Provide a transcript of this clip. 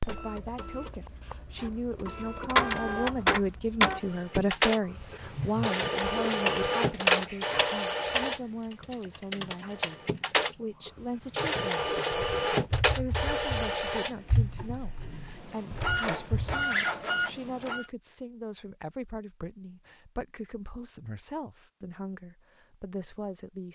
But by that token, she knew it was no common old woman who had given it to her, but a fairy, wise and knowing what would happen in the days to come. Some of them were enclosed only by hedges, which lends a truth aspect. There was nothing that she did not seem to know. And as for songs, she not only could sing those from every part of Brittany, but could compose them herself. And hunger, but this was, at least,